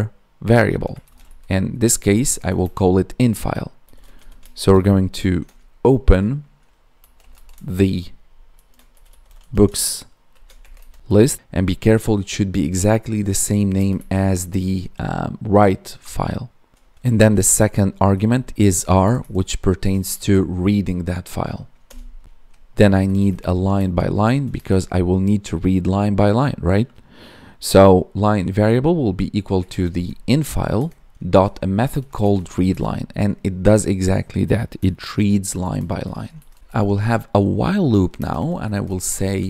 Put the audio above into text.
variable. In this case, I will call it infile. So we're going to open the books list, and be careful, it should be exactly the same name as the write file. And then the second argument is R, which pertains to reading that file. Then I need a line by line, because I will need to read line by line, right? So line variable will be equal to the infile dot a method called readLine, and it does exactly that. It reads line by line. I will have a while loop now, and I will say